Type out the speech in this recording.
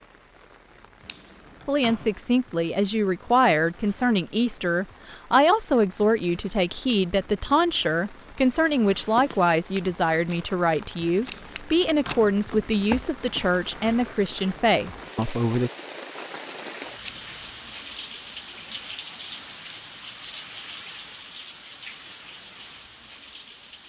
Fully and succinctly as you required concerning Easter, I also exhort you to take heed that the tonsure, concerning which likewise you desired me to write to you, be in accordance with the use of the Church and the Christian faith.